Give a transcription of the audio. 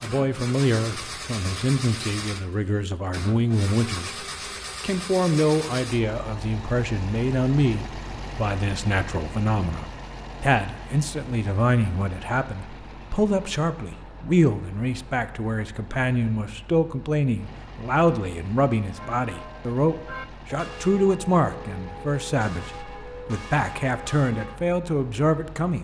A boy familiar from his infancy with the rigors of our New England winters can form no idea of the impression made on me by this natural phenomenon. Tad, instantly divining what had happened, pulled up sharply, wheeled, and raced back to where his companion was still complaining loudly and rubbing his body. The rope shot true to its mark, and the first savage, with back half turned, had failed to observe it coming.